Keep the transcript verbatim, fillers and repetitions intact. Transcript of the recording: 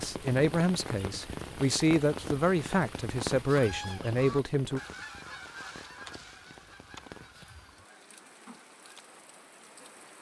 In Abraham's case, we see that the very fact of his separation enabled him to